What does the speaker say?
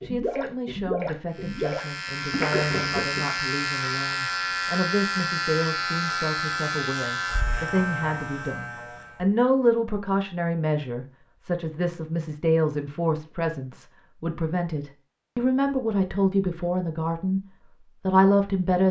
She had certainly shown defective judgment in desiring her mother not to leave him alone, and of this Mrs. Dale soon felt herself aware. The thing had to be done, and no little precautionary measure, such as this of Mrs. Dale's enforced presence, would prevent it. "You remember what I told you before in the garden, that I loved him better